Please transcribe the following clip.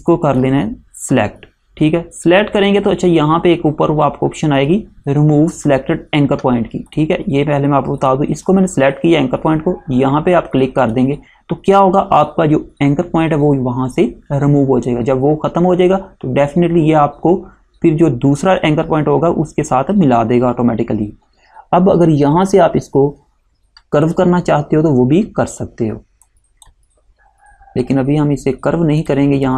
इसको कर लेना है सिलेक्ट, ठीक है। सिलेक्ट करेंगे तो अच्छा यहाँ पे एक ऊपर वो आपको ऑप्शन आएगी रिमूव सिलेक्टेड एंकर पॉइंट की, ठीक है। ये पहले मैं आपको बता दूँ, इसको मैंने सिलेक्ट किया एंकर पॉइंट को, यहाँ पे आप क्लिक कर देंगे तो क्या होगा, आपका जो एंकर पॉइंट है वो वहाँ से रिमूव हो जाएगा। जब वो ख़त्म हो जाएगा तो डेफिनेटली ये आपको फिर जो दूसरा एंकर पॉइंट होगा उसके साथ मिला देगा ऑटोमेटिकली। अब अगर यहाँ से आप इसको कर्व करना चाहते हो तो वो भी कर सकते हो, लेकिन अभी हम इसे कर्व नहीं करेंगे। यहाँ